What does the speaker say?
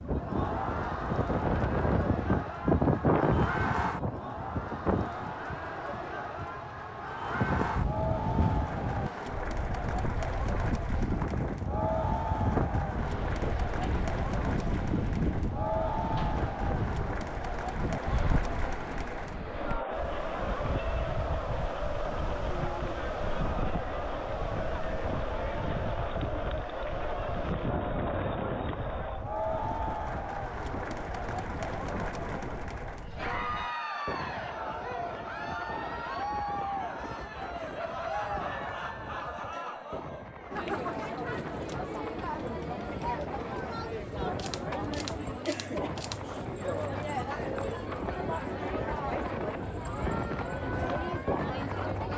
(no speech)